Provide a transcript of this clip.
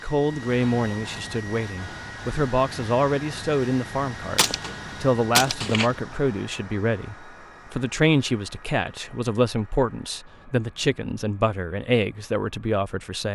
Cold gray morning she stood waiting, with her boxes already stowed in the farm cart, till the last of the market produce should be ready. For the train she was to catch was of less importance than the chickens and butter and eggs that were to be offered for sale.